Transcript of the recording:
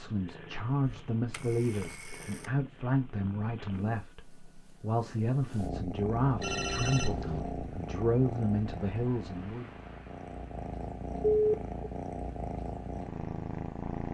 charged the misbelievers and outflanked them right and left, whilst the elephants and giraffes trampled them and drove them into the hills and woods.